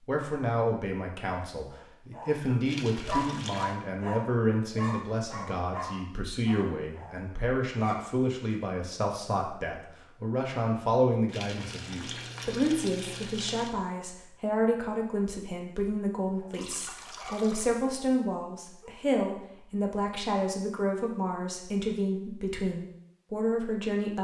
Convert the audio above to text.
Wherefore now obey my counsel. If indeed with prudent mind and reverencing the blessed gods ye pursue your way, and perish not foolishly by a self-sought death, or rush on following the guidance of youth. But Lynceus, with his sharp eyes, had already caught a glimpse of him bringing the golden fleece, although several stone walls, a hill, and the black shadows of the grove of Mars intervened between. Order of her journey